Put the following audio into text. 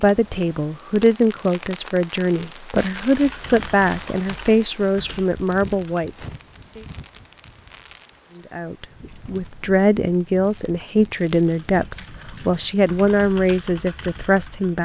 by the table, hooded and cloaked as for a journey, but her hood had slipped back, and her face rose from it marble white, out with dread and guilt and hatred in their depths, while she had one arm raised as if to thrust him back.